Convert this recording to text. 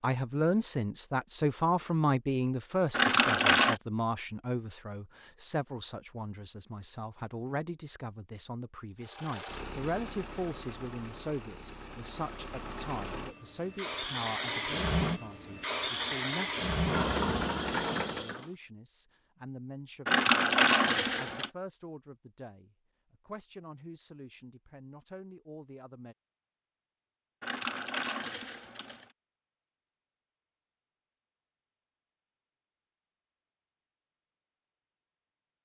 I have learned since that, so far from my being the first discoverer of the Martian overthrow, several such wanderers as myself had already discovered this on the previous night. The relative forces within the Soviets were such at the time that the Soviets' power as a political party was national revolutionists and the Mensheviks as the first order of the day, a question on whose solution depend not only all the other measures